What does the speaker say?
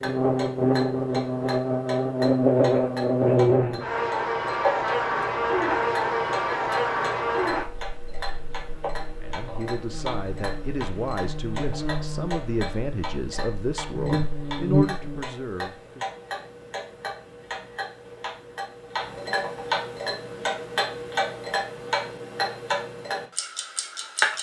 He will decide that it is wise to risk some of the advantages of this world in order to preserve.